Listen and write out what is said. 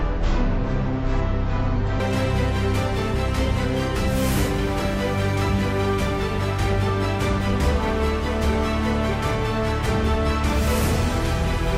(no speech)